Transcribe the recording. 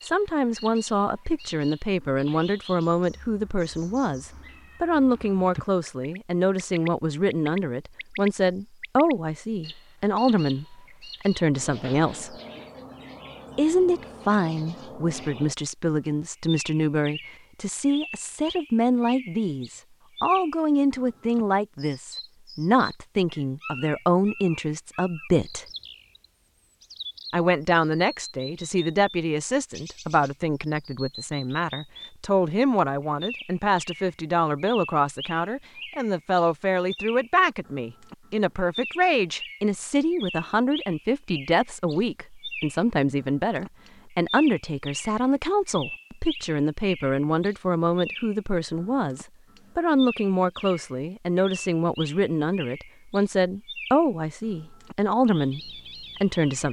Sometimes one saw a picture in the paper and wondered for a moment who the person was. But on looking more closely and noticing what was written under it, one said, "Oh, I see, an alderman," and turned to something else. "Isn't it fine," whispered Mr. Spillikins to Mr. Newberry, "to see a set of men like these, all going into a thing like this, not thinking of their own interests a bit?" I went down the next day to see the deputy assistant about a thing connected with the same matter, told him what I wanted, and passed a $50 bill across the counter, and the fellow fairly threw it back at me, in a perfect rage. In a city with 150 deaths a week, and sometimes even better, an undertaker sat on the council. A picture in the paper and wondered for a moment who the person was. But on looking more closely and noticing what was written under it, one said, "Oh, I see, an alderman," and turned to something